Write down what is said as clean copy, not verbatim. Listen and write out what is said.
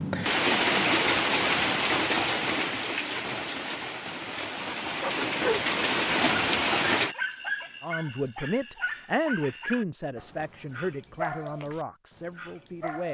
Arms would permit, and with keen satisfaction heard it clatter on the rocks several feet away.